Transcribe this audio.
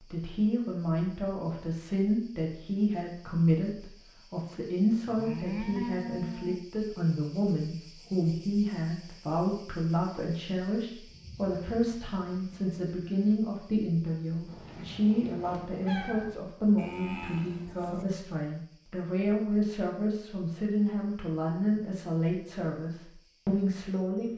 Did he remind her of the sin that he had committed, of the insult that he had inflicted on the woman whom he had vowed to love and cherish? For the first time since the beginning of the interview, she allowed the impulse of the moment to lead her astray. The railway service from Sydenham to London is a late service, moving slowly